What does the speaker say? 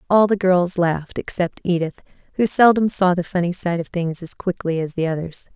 All the girls laughed except Edith, who seldom saw the funny side of things as quickly as the others.